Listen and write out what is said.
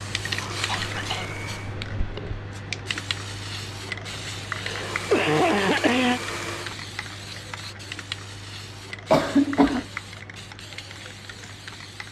(no speech)